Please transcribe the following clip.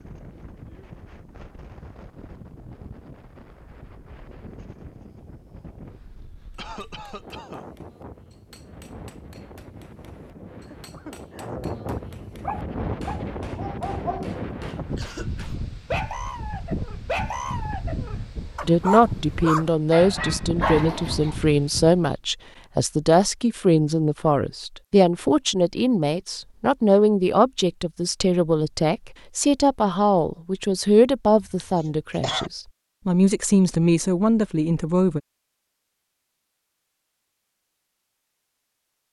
Did not depend on those distant relatives and friends so much as the dusky friends in the forest. The unfortunate inmates, not knowing the object of this terrible attack, set up a howl which was heard above the thunder crashes. My music seems to me so wonderfully interwoven